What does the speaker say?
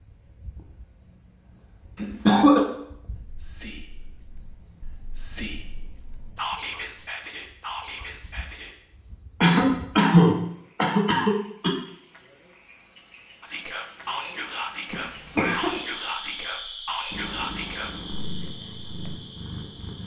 (no speech)